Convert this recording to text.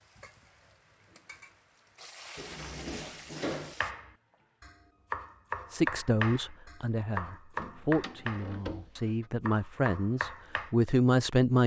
6 stones and a hare, 14 in all. See that my friends, with whom I spent my